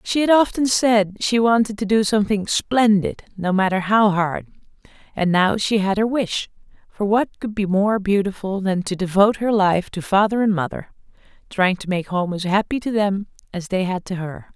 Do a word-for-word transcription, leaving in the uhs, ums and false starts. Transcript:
She had often said she wanted to do something splendid, no matter how hard. And now she had her wish. For what could be more beautiful than to devote her life to father and mother, trying to make home as happy to them as they had to her.